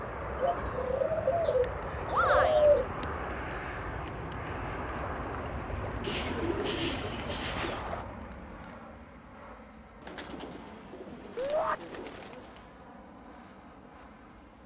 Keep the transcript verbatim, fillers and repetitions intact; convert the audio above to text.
What?